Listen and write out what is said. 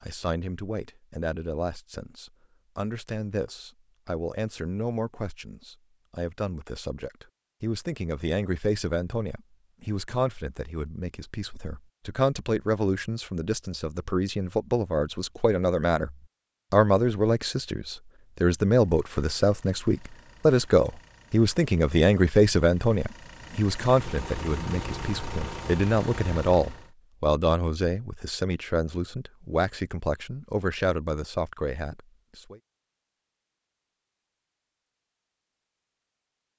I signed him to wait, and added a last sentence. "Understand this, I will answer no more questions. I have done with this subject." He was thinking of the angry face of Antonia. He was confident that he would make his peace with her. To contemplate revolutions from the distance of the Parisian boulevards was quite another matter. Our mothers were like sisters. There is the mail boat for the south next week. Let us go. He was thinking of the angry face of Antonia. He was confident that he would make his peace with him. They did not look at him at all, while Don José, with his semi-translucent, waxy complexion, overshadowed by the soft grey hat, swayed.